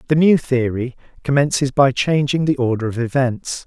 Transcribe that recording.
The new theory commences by changing the order of events.